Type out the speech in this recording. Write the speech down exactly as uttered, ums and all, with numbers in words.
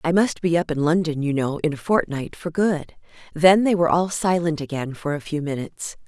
I must be up in London, you know, in a fortnight for good." Then they were all silent again for a few minutes.